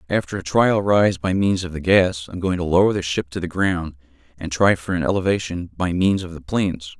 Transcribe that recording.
After a trial rise by means of the gas, I'm going to lower the ship to the ground and try for an elevation by means of the planes.